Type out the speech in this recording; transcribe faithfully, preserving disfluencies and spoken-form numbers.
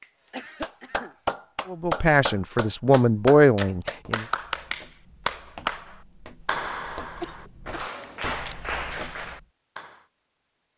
passion for this woman boiling in